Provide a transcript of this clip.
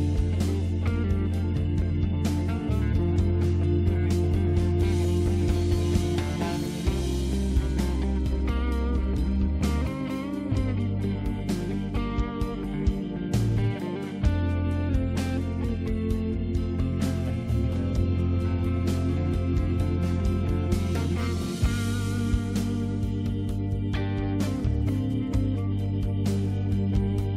(no speech)